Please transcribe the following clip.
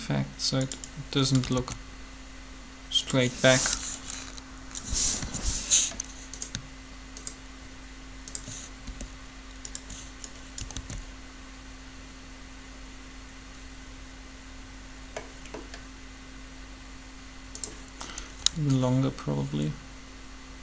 effect so it doesn't look straight back. Longer probably.